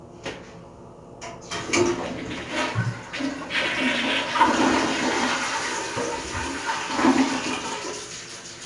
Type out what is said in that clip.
(no speech)